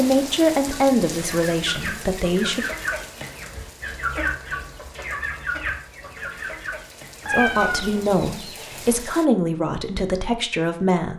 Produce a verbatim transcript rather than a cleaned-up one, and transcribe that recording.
the nature and end of this relation, that they should... or ought to be known, is cunningly wrought into the texture of man.